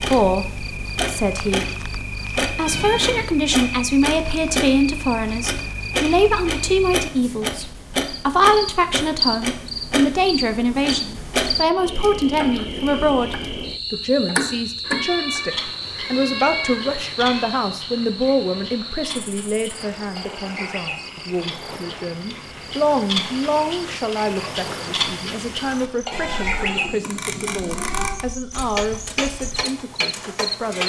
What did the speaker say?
"For," said he, "as flourishing a condition as we may appear to be unto foreigners, we labour under two mighty evils, a violent faction at home, and the danger of an invasion by a most potent enemy from abroad." The German seized the churn-stick, and was about to rush round the house when the Boer woman impressively laid her hand upon his arm. "Warmth to the German. Long, long shall I look back to this evening as a time of refreshing from the presence of the Lord, as an hour of blessed intercourse with a brother